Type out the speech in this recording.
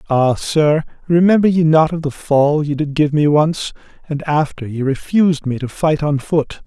Ah, sir, remember ye not of the fall ye did give me once, and after ye refused me to fight on foot?